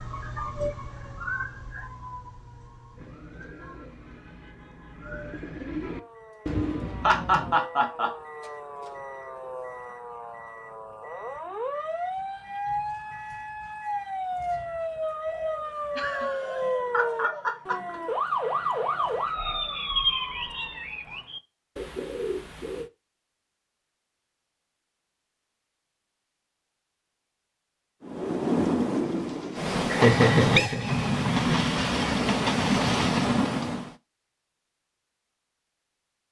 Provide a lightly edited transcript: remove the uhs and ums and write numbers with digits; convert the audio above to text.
(no speech)